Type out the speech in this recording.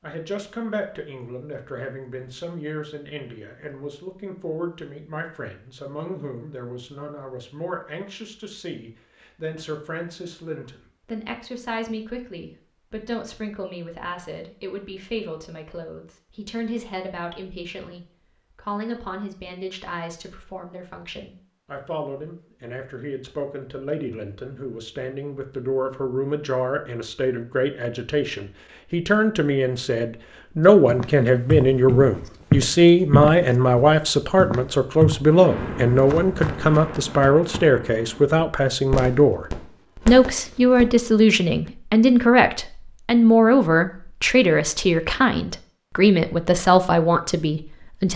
I had just come back to England after having been some years in India and was looking forward to meet my friends, among whom there was none I was more anxious to see than Sir Francis Linton. Then exorcise me quickly, but don't sprinkle me with acid. It would be fatal to my clothes. He turned his head about impatiently, calling upon his bandaged eyes to perform their function. I followed him, and after he had spoken to Lady Linton, who was standing with the door of her room ajar in a state of great agitation, he turned to me and said, "No one can have been in your room. You see, my and my wife's apartments are close below, and no one could come up the spiral staircase without passing my door." Noakes, you are disillusioning and incorrect, and moreover, traitorous to your kind. Agreement with the self I want to be.